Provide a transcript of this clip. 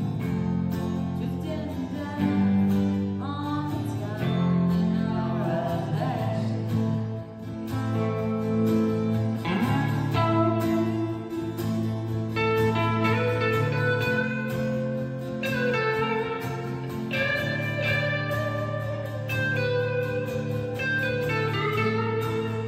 (no speech)